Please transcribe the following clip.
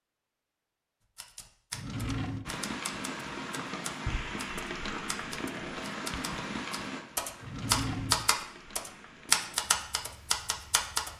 (no speech)